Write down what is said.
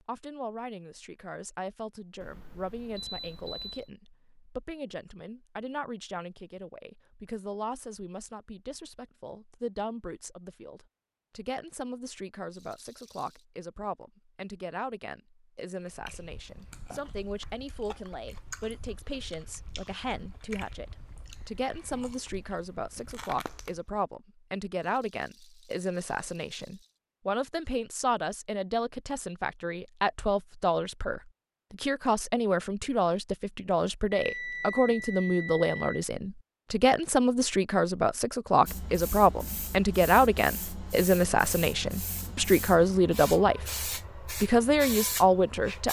Often while riding the streetcars, I have felt a germ rubbing against my ankle like a kitten. But being a gentleman, I did not reach down and kick it away, because the law says we must not be disrespectful to the dumb brutes of the field. To get in some of the streetcars about 6 o'clock is a problem, and to get out again is an assassination. Something which any fool can lay, but it takes patience, like a hen, to hatch it. To get in some of the streetcars about 6 o'clock is a problem, and to get out again is an assassination. One of them paints sawdust in a delicatessen factory at $12 per. The cure costs anywhere from $2 to $50 per day, according to the mood the landlord is in. To get in some of the streetcars about 6 o'clock is a problem, and to get out again is an assassination. Streetcars lead a double life, because they are used all winter to